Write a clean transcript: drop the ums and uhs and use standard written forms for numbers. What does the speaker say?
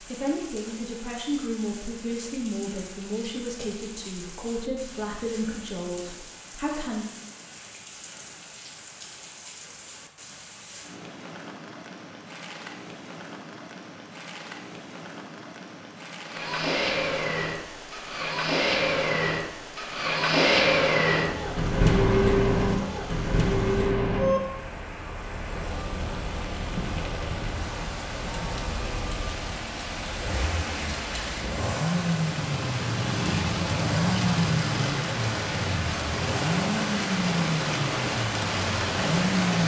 If anything, the depression grew more perversely morbid the more she was catered to, courted, flattered and cajoled. How can...